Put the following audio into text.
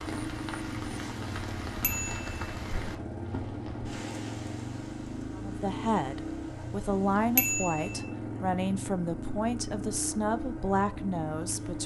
The head, with a line of white running from the point of the snub black nose between